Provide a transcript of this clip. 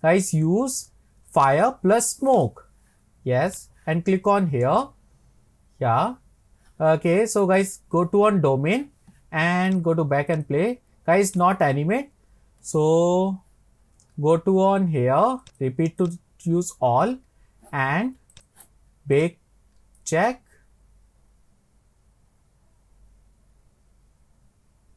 Guys, use fire plus smoke. Yes, and click on here. Yeah. Okay, so guys, go to on domain and go to back and play. Guys, not animate. So go to on here, repeat to use all and bake check.